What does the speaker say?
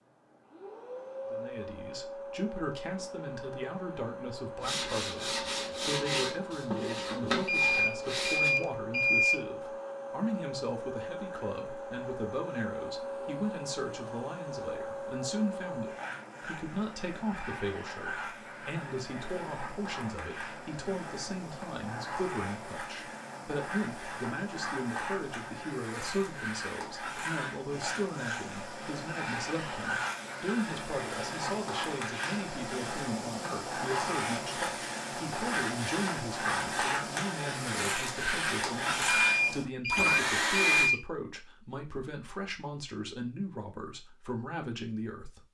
The Naiades, Jupiter cast them into the outer darkness of Black Tartarus, where they were ever engaged in the hopeless task of pouring water into a sieve. Arming himself with a heavy club, and with a bow and arrows, he went in search of the lion's lair, and soon found it. He could not take off the fatal shirt, and as he tore off portions of it, he tore at the same time his quivering clutch. But at length, the majesty and the courage of the hero asserted themselves, and, although still in agony, his madness left him. During his progress, he saw the shades of many people of whom on earth he had heard much talk. He further enjoined his friends to let no man know of his defensive majesty, to the intent that the fear of his approach might prevent fresh monsters and new robbers from ravaging the earth.